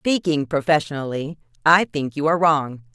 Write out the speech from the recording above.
Speaking professionally, I think you are wrong.